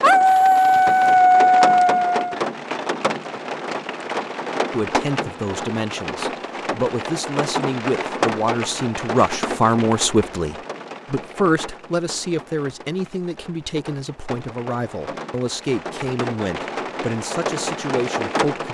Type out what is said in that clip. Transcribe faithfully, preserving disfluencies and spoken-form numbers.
to a tenth of those dimensions. But with this lessening width, the waters seem to rush far more swiftly. But first, let us see if there is anything that can be taken as a point of arrival. No escape came and went, but in such a situation, hope